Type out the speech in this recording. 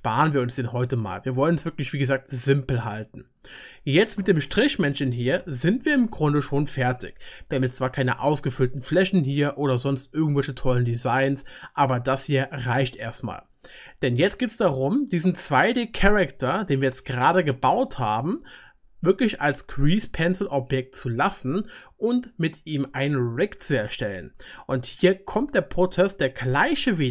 sparen wir uns den heute mal. Wir wollen es wirklich, wie gesagt, simpel halten. Jetzt mit dem Strichmännchen hier sind wir im Grunde schon fertig. Wir haben jetzt zwar keine ausgefüllten Flächen hier oder sonst irgendwelche tollen Designs, aber das hier reicht erstmal. Denn jetzt geht es darum, diesen 2D-Character, den wir jetzt gerade gebaut haben, wirklich als Grease Pencil Objekt zu lassen und mit ihm ein Rig zu erstellen. Und hier kommt der Prozess der gleiche wieder.